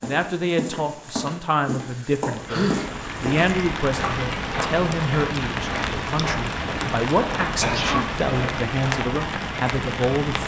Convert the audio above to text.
And after they had talked for some time of a different thing, Leander requested her to tell him her age, her country, and by what accident she fell into the hands of the Romans. Habit of old